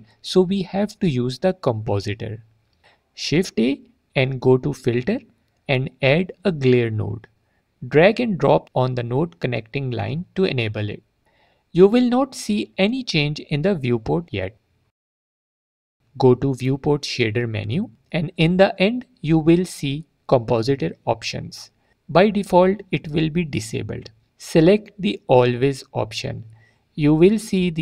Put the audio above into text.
so we have to use the compositor. Shift A and go to filter and add a glare node. Drag and drop on the node connecting line to enable it. You will not see any change in the viewport yet. Go to viewport shader menu and in the end you will see compositor options. By default it will be disabled. Select the always option. You will see the